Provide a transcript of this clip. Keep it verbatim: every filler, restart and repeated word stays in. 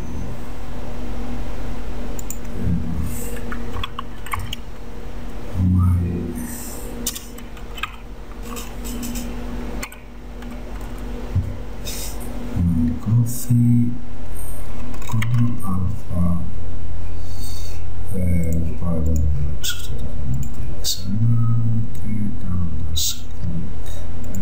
Coffee con alfa eh, para externamente examinate,